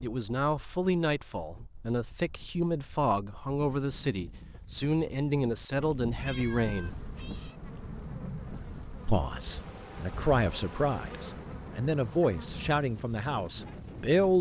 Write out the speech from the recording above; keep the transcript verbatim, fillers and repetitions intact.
It was now fully nightfall, and a thick, humid fog hung over the city, soon ending in a settled and heavy rain. Pause, and a cry of surprise, and then a voice shouting from the house, "Bill!"